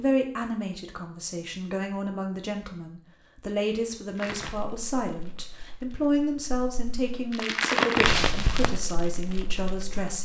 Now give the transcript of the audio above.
Very animated conversation going on among the gentlemen. The ladies for the most part were silent, employing themselves in taking notes of the dinner and criticising each other's dresses.